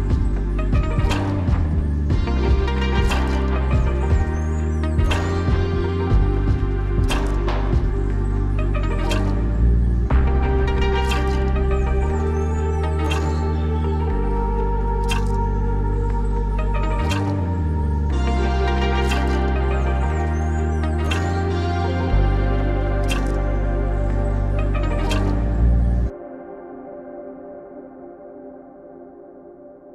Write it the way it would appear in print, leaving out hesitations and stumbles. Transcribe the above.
(no speech)